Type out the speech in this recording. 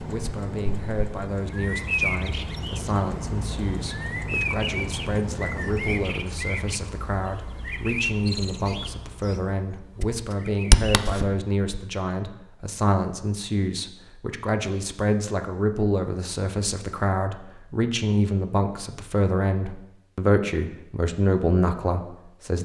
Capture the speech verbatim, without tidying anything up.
whisper being heard by those nearest the giant, a silence ensues, which gradually spreads like a ripple over the surface of the crowd, reaching even the bunks at the further end. A whisper being heard by those nearest the giant, a silence ensues, which gradually spreads like a ripple over the surface of the crowd, reaching even the bunks at the further end. Virtue, most noble knuckler,